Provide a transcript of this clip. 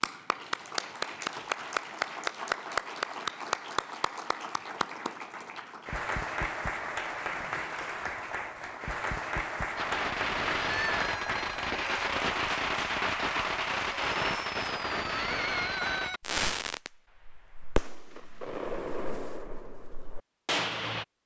(no speech)